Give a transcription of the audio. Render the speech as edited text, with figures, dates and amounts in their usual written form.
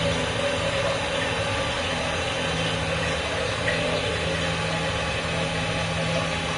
(no speech)